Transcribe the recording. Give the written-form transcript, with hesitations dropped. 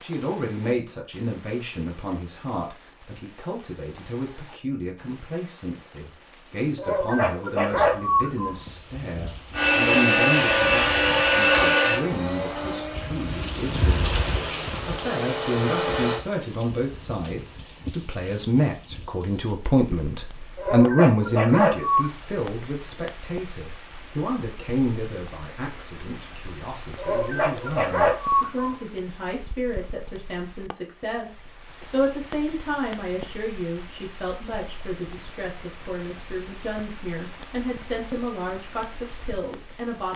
She had already made such innovation upon his heart that he cultivated her with peculiar complacency, gazed upon her with a most libidinous stare, and then bended her back into a grin that was truly Israel. Affairs being thus concerted on both sides, the players met according to appointment, and the room was immediately filled with spectators, who either came thither by accident, curiosity, or desire. The girl was in high spirits at Sir Sampson's success, though at the same time, I assure you, she felt much for the distress of poor Mr. Dunsmuir, and had sent him a large box of pills and a bottle